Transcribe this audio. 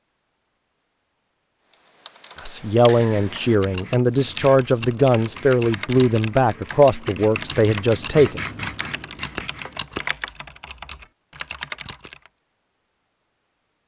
Yelling and cheering, and the discharge of the guns fairly blew them back across the works they had just taken.